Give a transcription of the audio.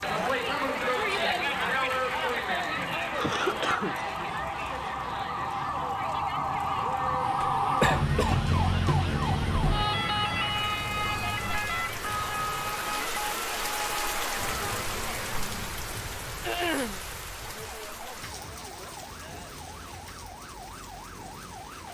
(no speech)